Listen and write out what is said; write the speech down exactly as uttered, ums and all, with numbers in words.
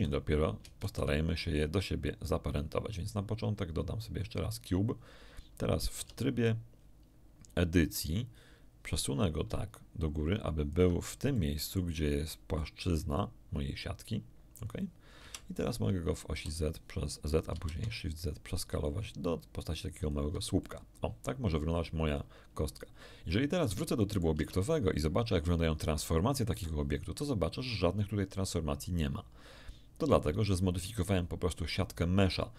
i dopiero postarajmy się je do siebie zaparentować. Więc na początek dodam sobie jeszcze raz cube. Teraz w trybie edycji przesunę go tak do góry, aby był w tym miejscu, gdzie jest płaszczyzna mojej siatki. OK? I teraz mogę go w osi Z przez Z, a później Shift Z przeskalować do postaci takiego małego słupka. O, tak może wyglądać moja kostka. Jeżeli teraz wrócę do trybu obiektowego i zobaczę, jak wyglądają transformacje takiego obiektu, to zobaczę, że żadnych tutaj transformacji nie ma. To dlatego, że zmodyfikowałem po prostu siatkę mesha.